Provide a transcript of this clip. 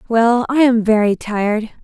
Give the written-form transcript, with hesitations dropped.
Well, I am very tired.